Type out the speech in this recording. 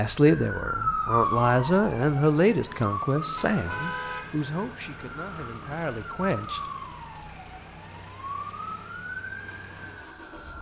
Lastly, there were Aunt Liza and her latest conquest, Sam, whose hope she could not have entirely quenched.